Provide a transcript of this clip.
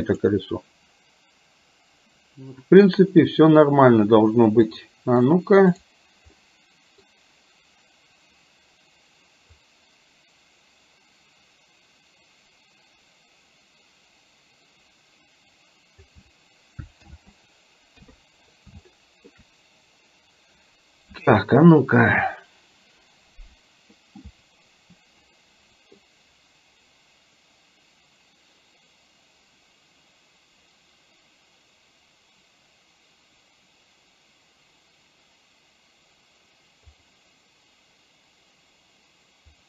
это колесо. В принципе, все нормально должно быть. А ну-ка. Так, а ну-ка.